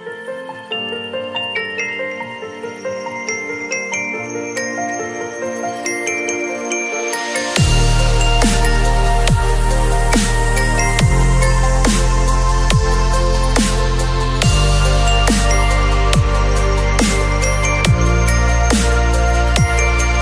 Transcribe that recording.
(no speech)